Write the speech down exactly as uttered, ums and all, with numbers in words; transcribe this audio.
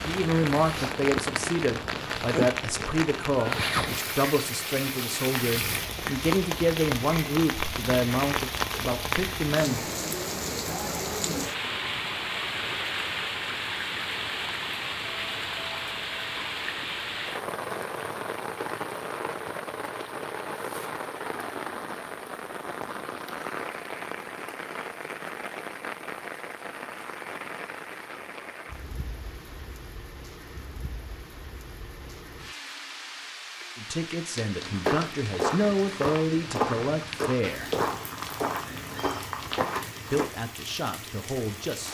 He even remarked that they had succeeded by that esprit de corps, which doubles the strength of the soldier, in getting together in one group to the amount of about fifty men. Tickets, and the conductor has no authority to collect fare. Built at the shop to hold just